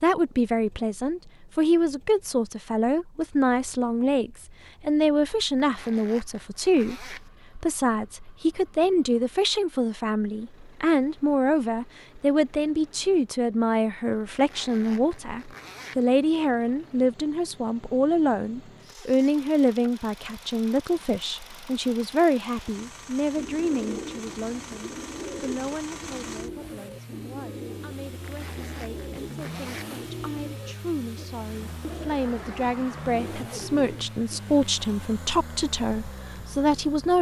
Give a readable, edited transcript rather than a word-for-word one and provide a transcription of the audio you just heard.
That would be very pleasant, for he was a good sort of fellow with nice long legs, and there were fish enough in the water for 2. Besides, he could then do the fishing for the family, and, moreover, there would then be 2 to admire her reflection in the water. The Lady Heron lived in her swamp all alone, earning her living by catching little fish, and she was very happy, never dreaming that she was lonesome, for no one had told her what lonesome was. I made a great mistake and said things for which I am truly sorry. The flame of the dragon's breath had smirched and scorched him from top to toe, so that he was no